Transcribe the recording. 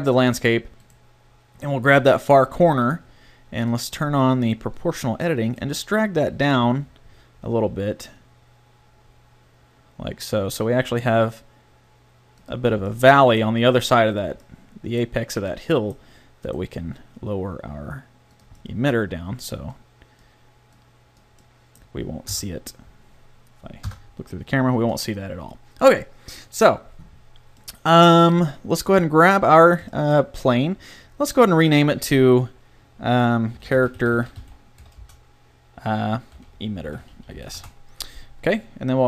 the landscape, and we'll grab that far corner, and let's turn on the proportional editing and just drag that down a little bit, like so. So we actually have a bit of a valley on the other side of that, the apex of that hill, that we can lower our emitter down so we won't see it. If I look through the camera, we won't see that at all. Okay, so let's go ahead and grab our plane. Let's go ahead and rename it to character emitter, I guess. Okay, and then we'll